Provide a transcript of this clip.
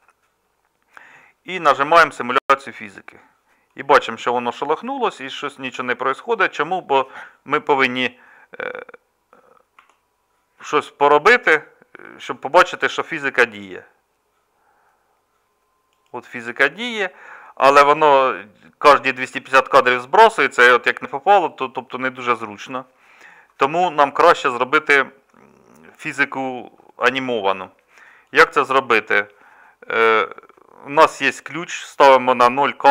І нажимаємо симуляцію фізики. І бачимо, що воно шелохнулося і щось нічого не відбувається. Чому? Бо ми повинні щось поробити, щоб побачити, що фізика діє. От фізика діє, але воно кожні 250 кадрів збросується, і от як не попало, то тобто не дуже зручно. Тому нам краще зробити фізику анімовану. Як це зробити? У нас є ключ, ставимо на 0